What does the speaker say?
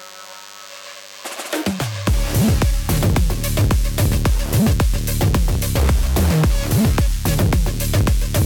(no speech)